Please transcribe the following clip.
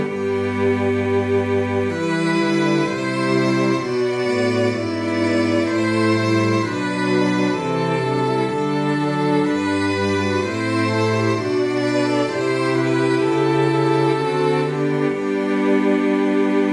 (no speech)